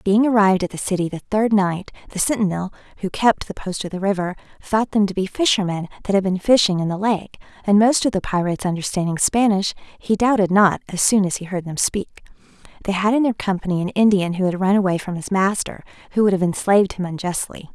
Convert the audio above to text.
Being arrived at the city the third night, the sentinel, who kept the post of the river, thought them to be fishermen that had been fishing in the lake, and most of the pirates understanding Spanish, he doubted not as soon as he heard them speak. They had in their company an Indian who had run away from his master, who would have enslaved him unjustly.